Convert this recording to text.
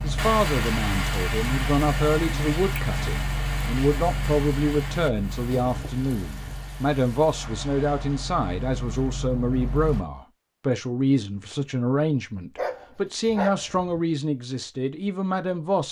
His father, the man told him, had gone up early to the wood-cutting, and would not probably return till the afternoon. Madame Voss was no doubt inside, as was also Marie Bromar. Special reason for such an arrangement. But seeing how strong a reason existed, even Madame Voss